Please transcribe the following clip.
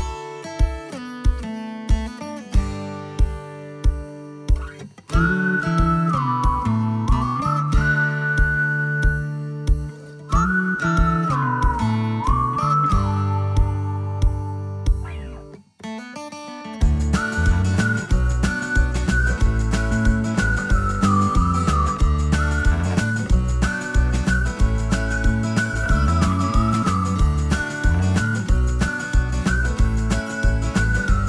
(no speech)